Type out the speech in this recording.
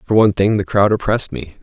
For one thing, the crowd oppressed me.